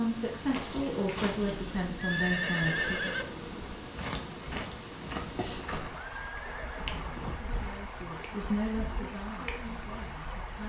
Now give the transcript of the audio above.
Unsuccessful or frivolous attempts on both sides. Was no less desirous.